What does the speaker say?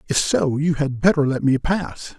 If so, you had better let me pass."